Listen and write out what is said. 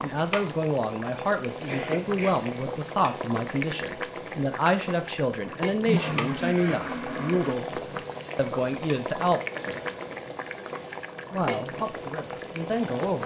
and as I was going along, my heart was even overwhelmed with the thoughts of my condition, and that I should have children, and a nation which I knew not, ruled over me, instead of going either to Albany, or up the river, and then go over.